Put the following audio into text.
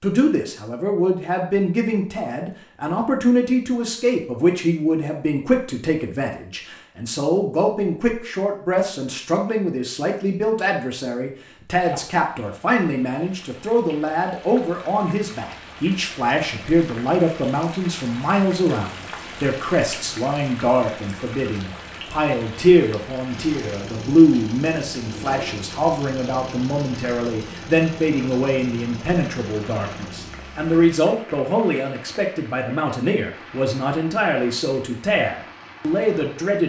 To do this, however, would have been giving Tad an opportunity to escape of which he would have been quick to take advantage, and so, gulping quick short breaths and struggling with his slightly built adversary, Tad's captor finally managed to throw the lad over on his back. Each flash appeared to light up the mountains for miles around, their crests lying dark and forbidding, piled tier upon tier of the blue, menacing flashes hovering about them momentarily, then fading away in the impenetrable darkness. And the result, though wholly unexpected by the mountaineer, was not entirely so to Tad. Lay the dreaded